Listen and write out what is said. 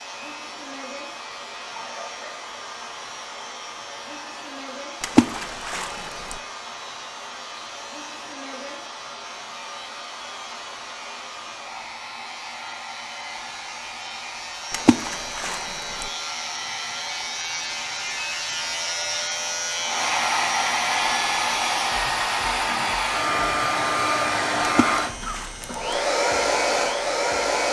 (no speech)